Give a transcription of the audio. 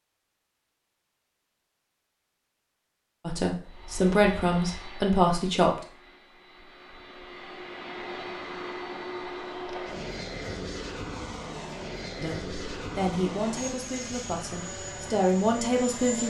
butter, some breadcrumbs and parsley chopped. Then heat 1 tablespoonful of butter, stir in 1 tablespoonful